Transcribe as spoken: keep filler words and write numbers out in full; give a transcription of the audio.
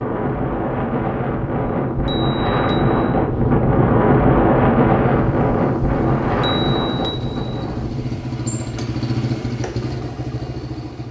(no speech)